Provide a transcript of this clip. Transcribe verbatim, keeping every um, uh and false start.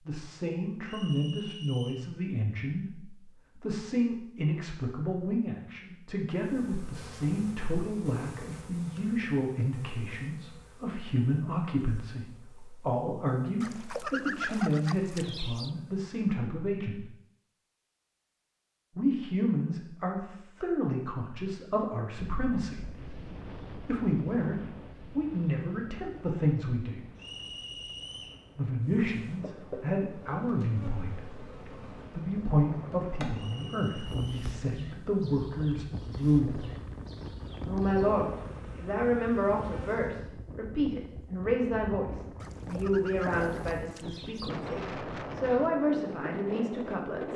the same tremendous noise of the engine, the same inexplicable wing action, together with the same total lack of the usual indications of human occupancy. All argued that the two men had hit upon the same type of agent. We humans are thoroughly conscious of our supremacy. If we weren't, we'd never attempt the things we do. The Venusians had our viewpoint, the viewpoint of people on the Earth when they sent the workers through. Oh, my lord, if thou remember aught at first, repeat it and raise thy voice, and you will be aroused by this frequency. So I versified in these two couplets.